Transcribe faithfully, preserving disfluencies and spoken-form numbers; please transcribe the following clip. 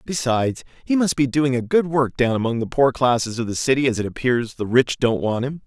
Besides, he must be doing a good work down among the poor classes of the city, as it appears the rich don't want him.